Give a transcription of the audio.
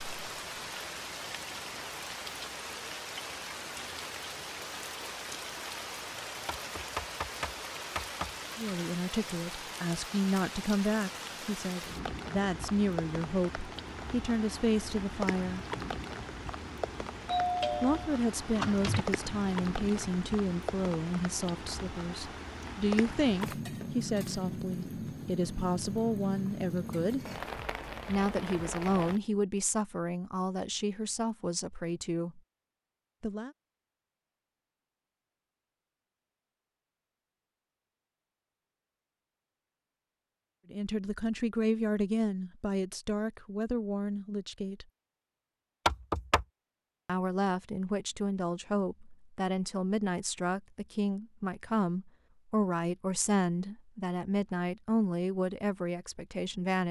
Really inarticulate. "Ask me not to come back," he said. "That's nearer your hope." He turned his face to the fire. Lawford had spent most of his time in pacing to and fro in his soft slippers. "Do you think," he said softly, "it is possible one ever could?" Now that he was alone, he would be suffering all that she herself was a prey to. Entered the country graveyard again by its dark, weather-worn lich gate. Hour left in which to indulge hope that until midnight struck the king might come, or write or send, that at midnight only would every expectation vanish.